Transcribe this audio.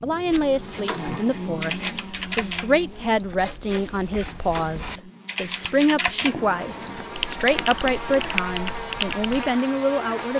The lion lay asleep in the forest, his great head resting on his paws, his spring up sheepwise, straight upright for a time, and only bending a little outward